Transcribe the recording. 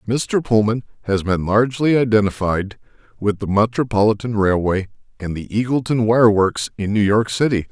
Mr. Pullman has been largely identified with the Metropolitan Railway and the Eagleton Wire Works in New York City.